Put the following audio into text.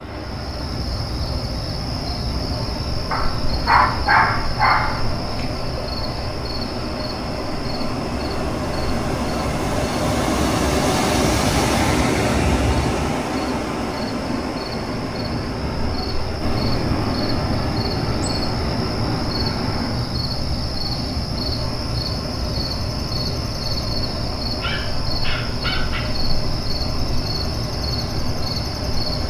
(no speech)